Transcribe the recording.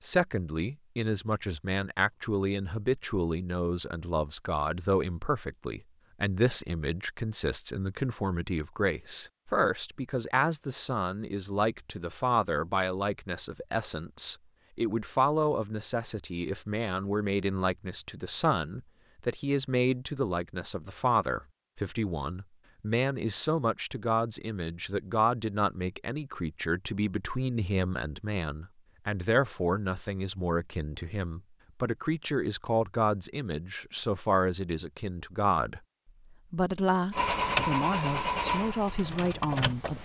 Secondly, inasmuch as man actually and habitually knows and loves God, though imperfectly, and this image consists in the conformity of grace. First, because as the Son is like to the Father by a likeness of essence, it would follow of necessity, if man were made in likeness to the Son, that he is made to the likeness of the Father. 51. Man is so much to God's image that God did not make any creature to be between him and man, and therefore nothing is more akin to him. But a creature is called God's image so far as it is akin to God. But at last Sir Marhaus smote off his right arm,